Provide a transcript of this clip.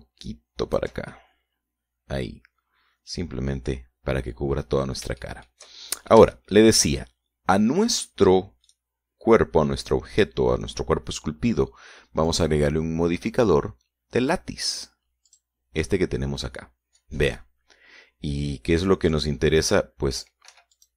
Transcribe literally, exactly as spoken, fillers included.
poquito para acá. Ahí. Simplemente para que cubra toda nuestra cara. Ahora, le decía, a nuestro cuerpo, a nuestro objeto, a nuestro cuerpo esculpido, vamos a agregarle un modificador de látiz. Este que tenemos acá. Vea. ¿Y qué es lo que nos interesa? Pues